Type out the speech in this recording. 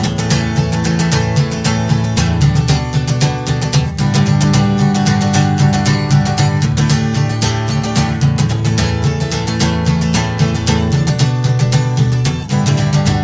(no speech)